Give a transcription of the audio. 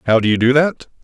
How do you do that?